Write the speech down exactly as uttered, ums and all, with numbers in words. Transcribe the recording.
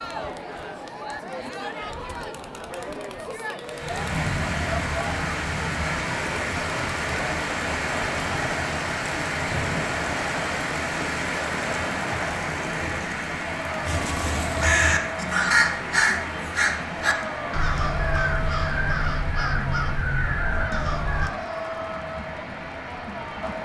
(no speech)